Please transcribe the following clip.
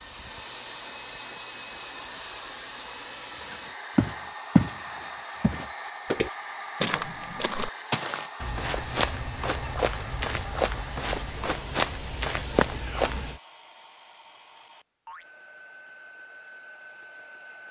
(no speech)